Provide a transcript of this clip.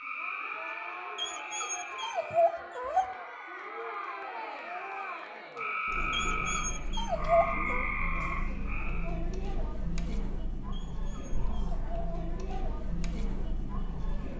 (no speech)